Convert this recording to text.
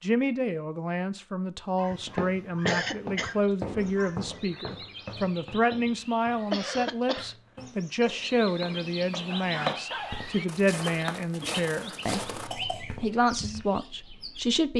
Jimmie Dale glanced from the tall, straight, immaculately clothed figure of the speaker, from the threatening smile on the set lips that just showed under the edge of the mask, to the dead man in the chair. He glanced at his watch. She should be